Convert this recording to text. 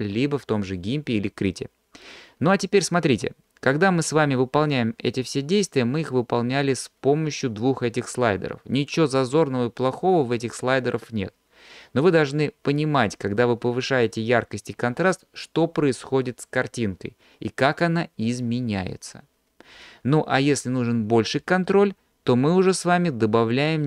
либо в том же гимпе или крите. Ну а теперь смотрите, когда мы с вами выполняем эти все действия, мы их выполняли с помощью двух этих слайдеров. Ничего зазорного и плохого в этих слайдерах нет. Но вы должны понимать, когда вы повышаете яркость и контраст, что происходит с картинкой и как она изменяется. Ну а если нужен больший контроль, то мы уже с вами добавляем